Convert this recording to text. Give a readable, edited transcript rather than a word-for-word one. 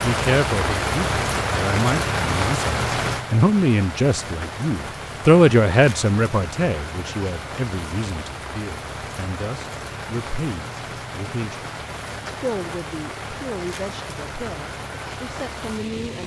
Be careful, baby, or I might harm myself, and only in jest like you, throw at your head some repartee which you have every reason to fear, and thus repay with hatred. Filled with the purely vegetable pill, we set from the new and